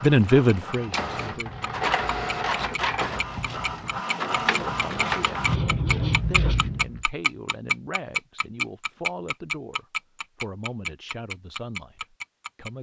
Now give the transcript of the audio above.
been in vivid phrases. In pale and in rags, and you will fall at the door. For a moment it shadowed the sunlight. Come